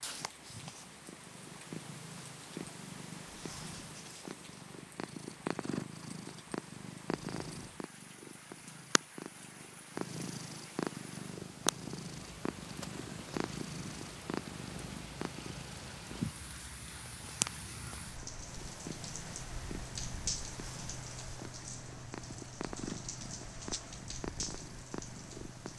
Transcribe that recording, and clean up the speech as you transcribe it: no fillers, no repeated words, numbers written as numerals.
(no speech)